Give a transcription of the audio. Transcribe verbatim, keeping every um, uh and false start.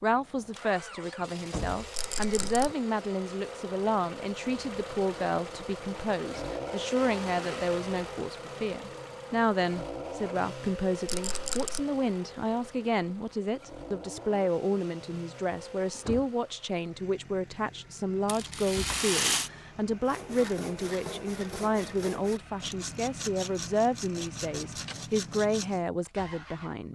Ralph was the first to recover himself, and observing Madeleine's looks of alarm, entreated the poor girl to be composed, assuring her that there was no cause for fear. "Now then," said Ralph composedly, "what's in the wind? I ask again, what is it?" Of display or ornament in his dress were a steel watch chain to which were attached some large gold seals, and a black ribbon into which, in compliance with an old fashion scarcely ever observed in these days, his grey hair was gathered behind.